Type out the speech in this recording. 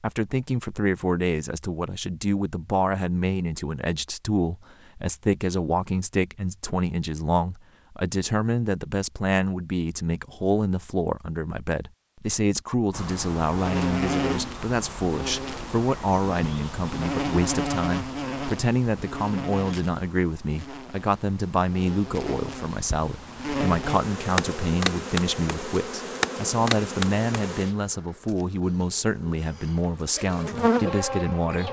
After thinking for 3 or 4 days as to what I should do with the bar I had made into an edged tool, as thick as a walking stick and 20 inches long, I determined that the best plan would be to make a hole in the floor under my bed. They say it's cruel to disallow writing in visitors, but that's foolish, for what are writing in company but waste of time? Pretending that the common oil did not agree with me, I got them to buy me Lucca oil for my salad, and my cotton counterpane would finish me with wit. I saw that if the man had been less of a fool, he would most certainly have been more of a scoundrel. A biscuit and water.